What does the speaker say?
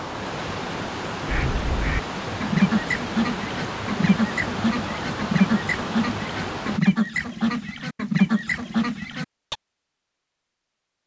(no speech)